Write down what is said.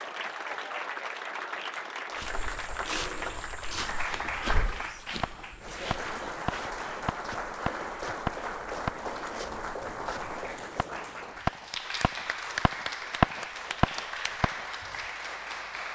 (no speech)